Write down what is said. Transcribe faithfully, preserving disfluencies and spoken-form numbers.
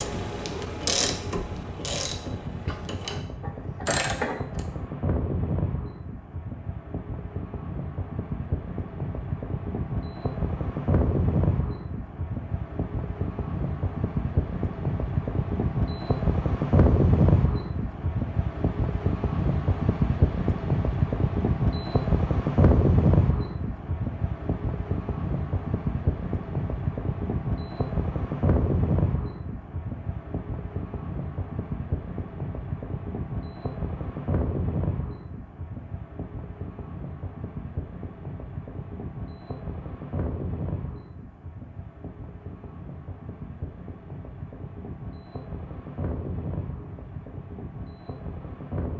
(no speech)